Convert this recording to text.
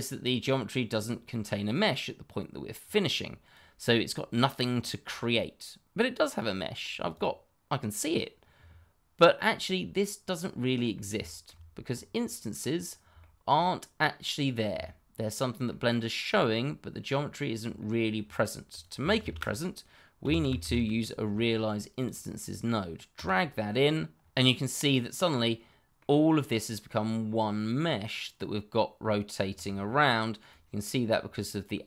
is that the geometry doesn't contain a mesh at the point that we're finishing. So it's got nothing to create. But it does have a mesh. I can see it. But actually, this doesn't really exist because instances aren't actually there. There's something that Blender's showing, but the geometry isn't really present. To make it present, we need to use a realize instances node. Drag that in, and you can see that suddenly all of this has become one mesh that we've got rotating around. You can see that because of the